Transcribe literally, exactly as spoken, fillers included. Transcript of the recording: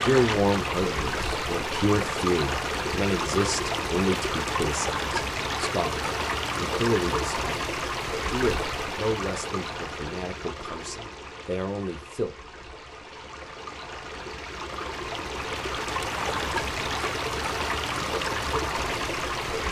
Pure warm ugliness, or pure fear, then exist only to be criticized, scoffed, and clearly disliked. Fear, no less than a fanatical person, they are only filth.